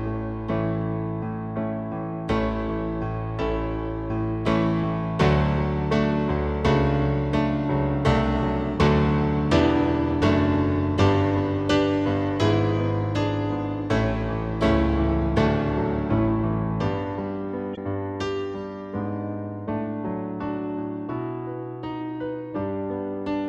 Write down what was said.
(no speech)